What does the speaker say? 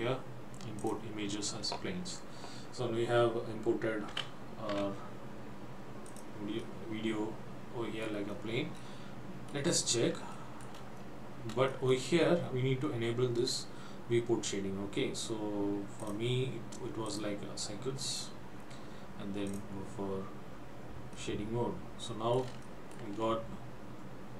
Here import images as planes. So we have imported video over here like a plane. Let us check, but over here we need to enable this viewport shading. Okay, so for me it was like cycles, and then go for shading mode. So now we got